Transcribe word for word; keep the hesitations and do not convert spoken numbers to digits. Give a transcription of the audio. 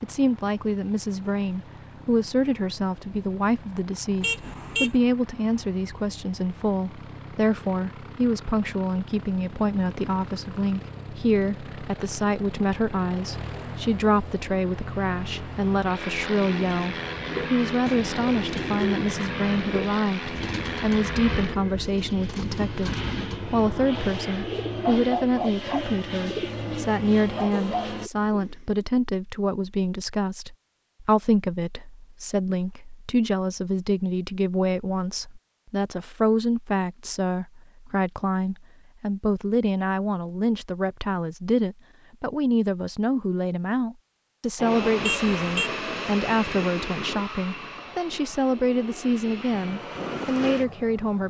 It seemed likely that Missus Vrain, who asserted herself to be the wife of the deceased, would be able to answer these questions in full. Therefore, he was punctual in keeping the appointment at the office of Link. Here, at the sight which met her eyes, she dropped the tray with a crash, and let off a shrill yell. He was rather astonished to find that Missus Vrain had arrived, and was deep in conversation with the detective, while a third person, who had evidently accompanied her, sat near at hand, silent but attentive to what was being discussed. "I'll think of it," said Link, too jealous of his dignity to give way at once. "That's a frozen fact, sir," cried Clyne, "and both Lyddy and I want to lynch the reptile as did it, but we neither of us know who laid him out." To celebrate the season, and afterwards went shopping. Then she celebrated the season again, and later carried home her